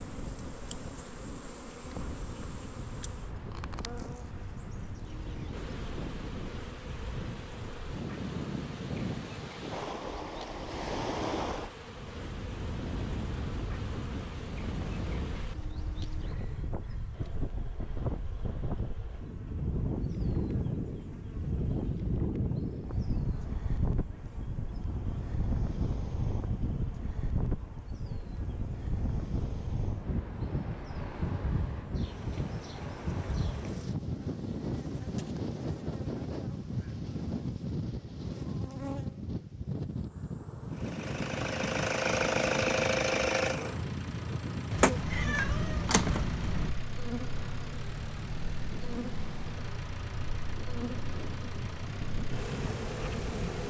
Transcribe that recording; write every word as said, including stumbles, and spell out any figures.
(no speech)